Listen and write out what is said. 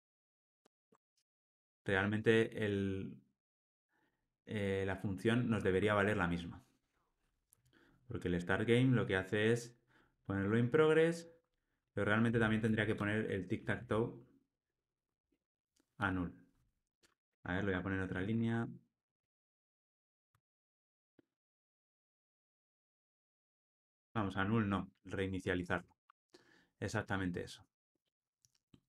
Realmente la función nos debería valer la misma. Porque el start game lo que hace es ponerlo en progress, pero realmente también tendría que poner el tic-tac-toe a null. A ver, lo voy a poner en otra línea. Vamos, a null no, reinicializarlo. Exactamente eso.